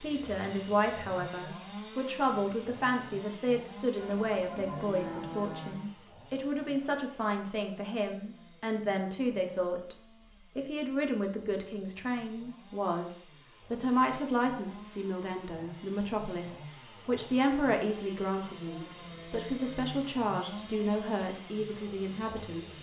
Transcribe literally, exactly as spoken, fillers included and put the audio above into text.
Peter and his wife, however, were troubled with the fancy that they had stood in the way of their boy's good fortune. It would have been such a fine thing for him, and them too, they thought, if he had ridden with the good King's train, was, that I might have licence to see Mildendo, the metropolis, which the Emperor easily granted me, but with the special charge to do no hurt either to the inhabitants